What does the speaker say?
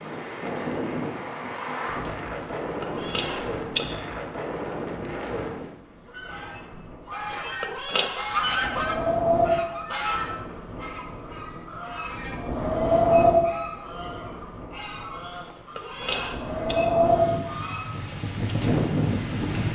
(no speech)